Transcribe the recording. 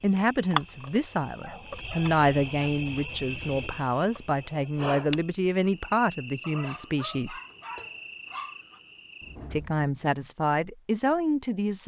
Inhabitants of this island can neither gain riches nor powers by taking away the liberty of any part of the human species. I am satisfied is owing to the